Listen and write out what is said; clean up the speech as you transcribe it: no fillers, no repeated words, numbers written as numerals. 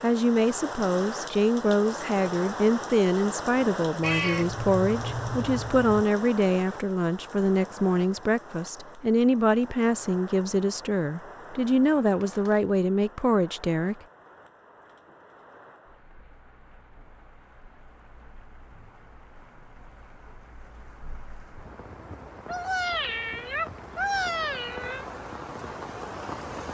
As you may suppose, Jane grows haggard and thin in spite of old Margery's porridge, which is put on every day after lunch for the next morning's breakfast, and anybody passing gives it a stir. Did you know that was the right way to make porridge, Derek?